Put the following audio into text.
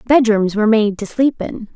Bedrooms were made to sleep in.